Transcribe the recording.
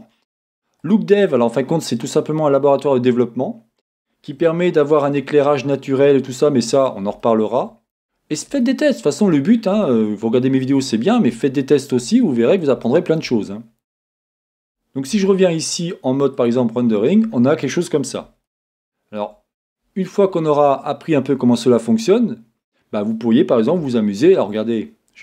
Look Dev, alors en fin de compte, c'est tout simplement un laboratoire de développement qui permet d'avoir un éclairage naturel et tout ça, mais ça, on en reparlera. Et faites des tests, de toute façon, le but, vous regardez mes vidéos, c'est bien, mais faites des tests aussi, vous verrez que vous apprendrez plein de choses. Donc si je reviens ici en mode, par exemple, rendering, on a quelque chose comme ça. Alors, une fois qu'on aura appris un peu comment cela fonctionne, vous pourriez, par exemple, vous amuser. Alors regardez, je